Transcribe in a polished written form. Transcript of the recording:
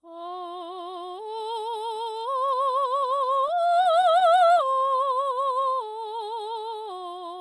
(no speech)